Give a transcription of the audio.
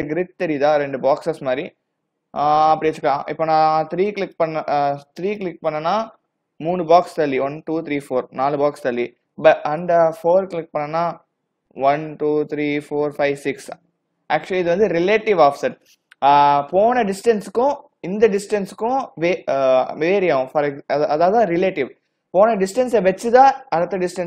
Grid தெரியுதா 2 boxes மாதிரி அப்படி வச்சுக்கலாம். இப்போ நான் 3 கிளிக் பண்ணனா 3 பாக்ஸ் தள்ளி 1 2 3 4 4 பாக்ஸ் தள்ளி அண்ட் 4 கிளிக் பண்ணனா 1 2 3 4 5 6. ஆக்சுவலி இது வந்து ரிலேட்டிவ் ஆஃப்செட். போன டிஸ்டன்ஸுக்கும் இந்த டிஸ்டன்ஸுக்கும் வேரி ஆகும். அதாவது ரிலேட்டிவ் போன டிஸ்டன்ஸை வச்சுதான் அடுத்த டிஸ்டன்ஸ்